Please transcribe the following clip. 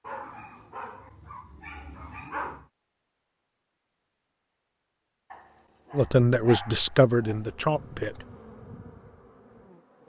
skeleton that was discovered in the chalk pit.